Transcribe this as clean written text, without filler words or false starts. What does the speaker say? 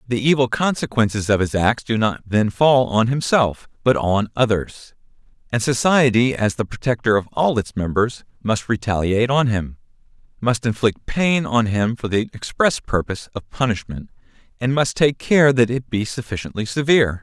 The evil consequences of his acts do not then fall on himself, but on others. And society, as the protector of all its members, must retaliate on him, must inflict pain on him for the express purpose of punishment, and must take care that it be sufficiently severe.